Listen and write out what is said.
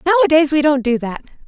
Nowadays, we don't do that.